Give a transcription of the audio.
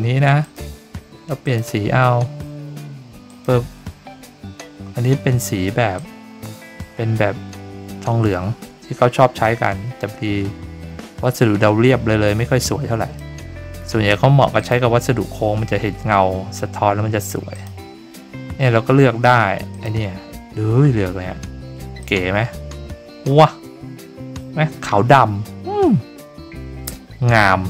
นี้นะเราเปลี่ยนสีเอาปึ๊บอันนี้เป็นสีแบบทองเหลืองที่เขาชอบใช้กันแต่พอดีวัสดุเรียบเลยไม่ค่อยสวยเท่าไหร่ส่วนใหญ่เขาเหมาะกับใช้กับวัสดุโค้งมันจะเห็นเงาสะท้อนแล้วมันจะสวยเนี่ยเราก็เลือกได้ไอเนี่ยดูเลือกเลยเก๋ไหมว้าไหมขาวดำงาม